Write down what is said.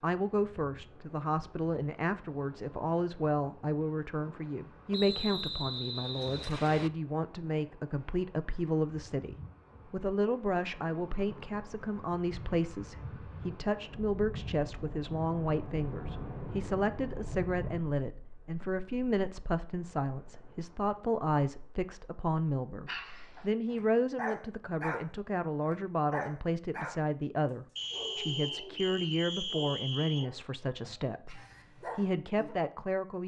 I will go first to the hospital, and afterwards, if all is well, I will return for you. You may count upon me, my lord, provided you want to make a complete upheaval of the city. With a little brush I will paint capsicum on these places." He touched Milburgh's chest with his long white fingers. He selected a cigarette and lit it, and for a few minutes puffed in silence, his thoughtful eyes fixed upon Milburgh. Then he rose and went to the cupboard and took out a larger bottle and placed it beside the other, which he had secured a year before in readiness for such a step. He had kept that clerical